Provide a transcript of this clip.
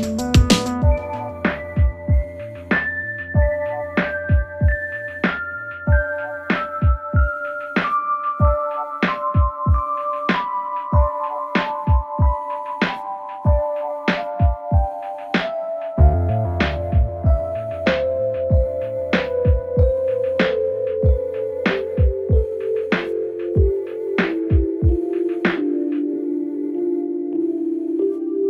(no speech)